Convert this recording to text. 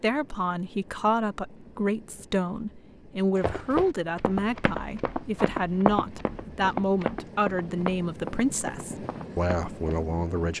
Thereupon he caught up a great stone, and would have hurled it at the magpie if it had not, at that moment, uttered the name of the princess. Laugh went along the regiment.